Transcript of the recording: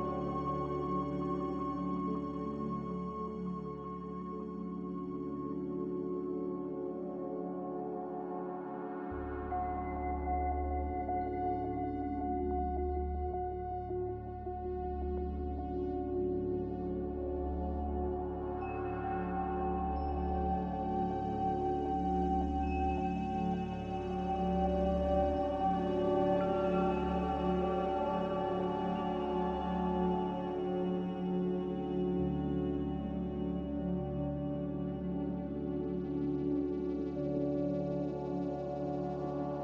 (no speech)